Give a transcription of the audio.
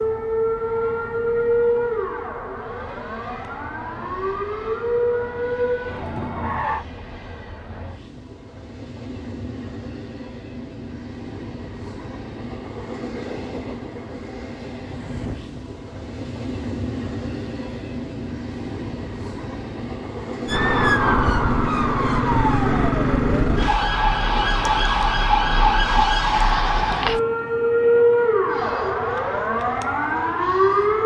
(no speech)